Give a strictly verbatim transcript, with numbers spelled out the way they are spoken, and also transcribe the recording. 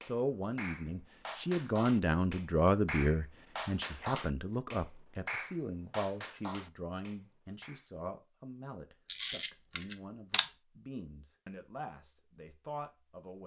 So one evening she had gone down to draw the beer, and she happened to look up at the ceiling while she was drawing, and she saw a mallet stuck in one of the beams, and at last they thought of a way.